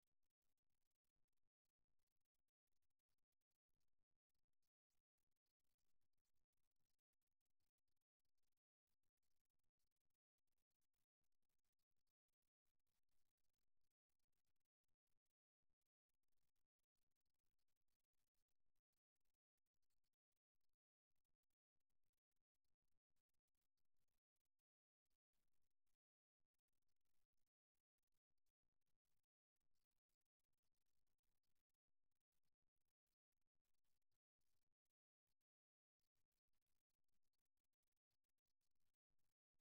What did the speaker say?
(no speech)